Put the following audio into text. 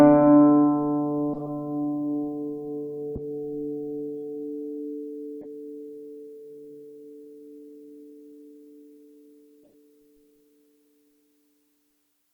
(no speech)